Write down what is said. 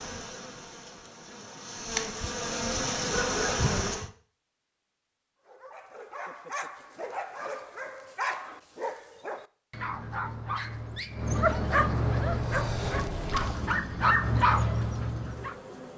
(no speech)